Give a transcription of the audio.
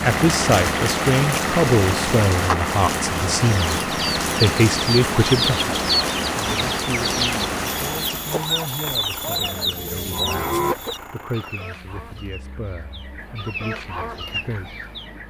At this sight a strange trouble swelled in the hearts of the seamen. They hastily quitted the hut. The croaking of the Riffidier spur and the bleating of the goat.